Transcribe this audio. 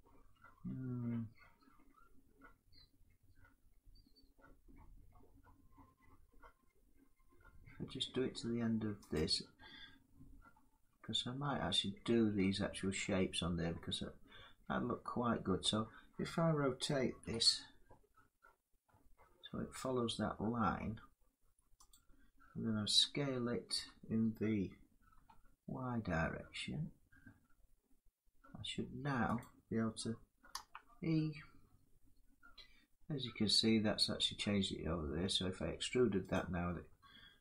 If I just do it to the end of this, because I might actually do these actual shapes on there, because that look quite good. So if I rotate this so it follows that line, and then I scale it in the Y direction, I should now be able to as you can see, that's actually changed it over there. So if I extruded that now,